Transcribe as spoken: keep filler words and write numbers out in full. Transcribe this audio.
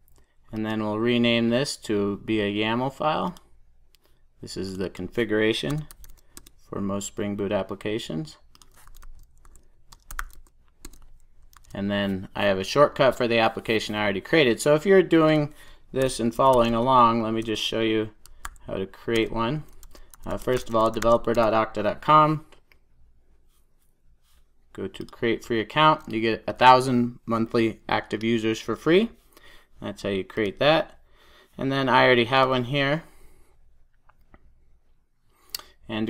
And then we'll rename this to be a YAML file. This is the configuration for most Spring Boot applications. And then I have a shortcut for the application I already created. So if you're doing this and following along, let me just show you how to create one. Uh, first of all, developer dot okta dot com. Go to create free account. You get a thousand monthly active users for free. That's how you create that. And then I already have one here. And